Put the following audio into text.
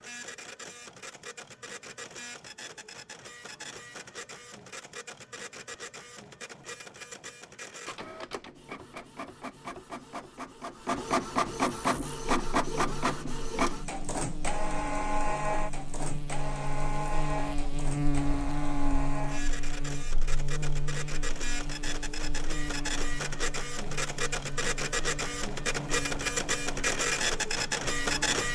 (no speech)